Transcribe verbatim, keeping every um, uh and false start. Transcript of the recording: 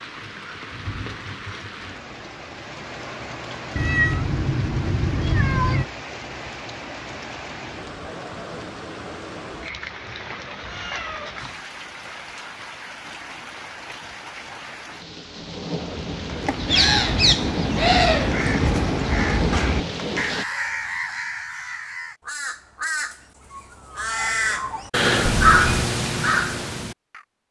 (no speech)